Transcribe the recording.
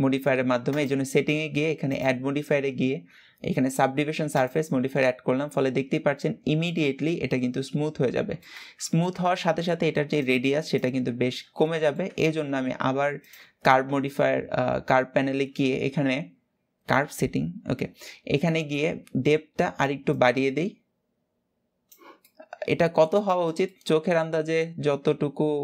মডিফায়ারের মাধ্যমে। এই জন্য সেটিংয়ে গিয়ে এখানে অ্যাড মডিফায়ারে গিয়ে এখানে সাবডিভিশন সারফেস মডিফায়ার অ্যাড করলাম, ফলে দেখতেই পাচ্ছেন ইমিডিয়েটলি এটা কিন্তু স্মুথ হয়ে যাবে। স্মুথ হওয়ার সাথে সাথে এটার যে রেডিয়াস সেটা কিন্তু বেশ কমে যাবে। এই জন্য আমি আবার কার্ভ মডিফায়ার কার্ভ প্যানেলে গিয়ে এখানে কার্ভ সেটিং, ওকে, এখানে গিয়ে ডেপথটা আরেকটু বাড়িয়ে দিই। এটা কত হওয়া উচিত? চোখের আন্দাজে যতটুকু